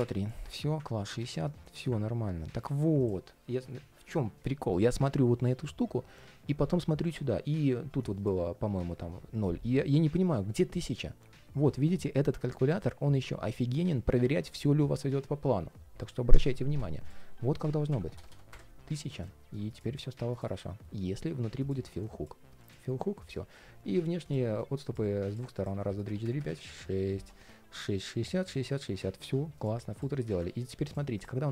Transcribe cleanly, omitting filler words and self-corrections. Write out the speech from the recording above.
Смотри, все, класс 60, все нормально. Так вот, в чем прикол? Я смотрю вот на эту штуку, и потом смотрю сюда. И тут вот было, по-моему, там 0. И я не понимаю, где 1000? Вот, видите, этот калькулятор, он еще офигенен проверять, все ли у вас идет по плану. Так что обращайте внимание. Вот как должно быть. 1000. И теперь все стало хорошо. Если внутри будет филхук. Филхук, все. И внешние отступы с двух сторон. 1, 2, 3, 4, 5, 6. 6, 60, 60, 60. Все, классно, футер сделали. И теперь смотрите, когда